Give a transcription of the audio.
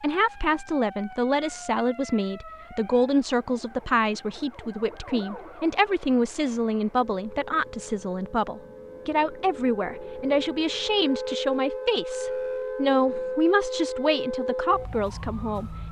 At 11:30, the lettuce salad was made, the golden circles of the pies were heaped with whipped cream, and everything was sizzling and bubbling that ought to sizzle and bubble. Get out everywhere, and I shall be ashamed to show my face. No, we must just wait until the Copp girls come home,